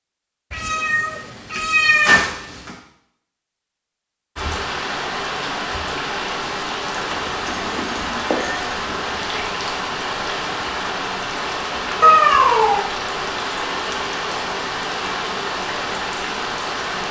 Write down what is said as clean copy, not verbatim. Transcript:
(no speech)